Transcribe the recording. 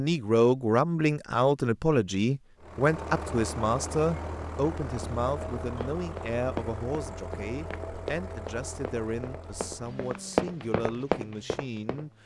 Negro, grumbling out an apology, went up to his master, opened his mouth with a knowing air of a horse jockey, and adjusted therein a somewhat singular-looking machine